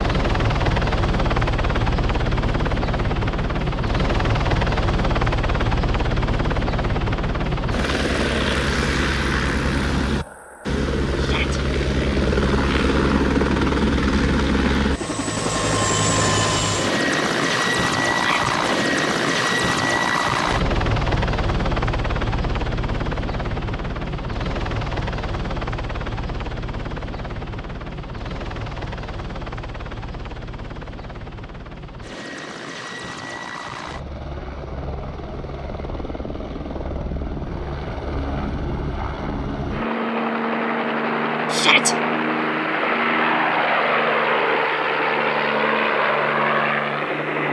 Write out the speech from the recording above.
Shit!